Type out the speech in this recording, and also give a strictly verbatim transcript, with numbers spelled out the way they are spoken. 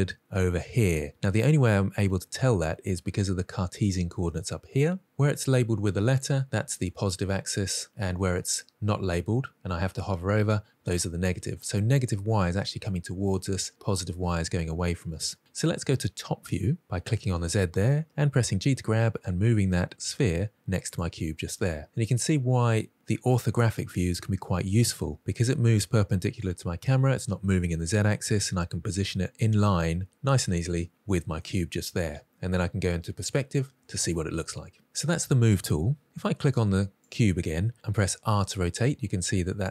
over here. Now the only way I'm able to tell that is because of the Cartesian coordinates up here. Where it's labeled with a letter, that's the positive axis, and where it's not labeled and I have to hover over, those are the negative. So negative y is actually coming towards us, positive y is going away from us. So let's go to top view by clicking on the Z there and pressing G to grab and moving that sphere next to my cube just there. And you can see why the orthographic views can be quite useful because it moves perpendicular to my camera, it's not moving in the Z axis, and I can position it in line nice and easily with my cube just there. And then I can go into perspective to see what it looks like. So that's the move tool. If I click on the cube again and press R to rotate, you can see that that